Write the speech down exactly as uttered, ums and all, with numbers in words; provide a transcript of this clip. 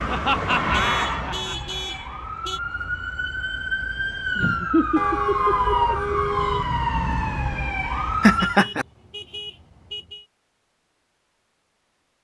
(no speech)